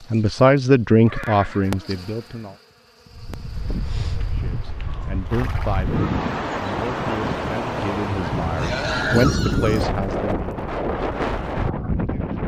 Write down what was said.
And besides the drink offerings, they built an altar and burnt by them, and Orpheus fabricated his lyre, whence the place has their name.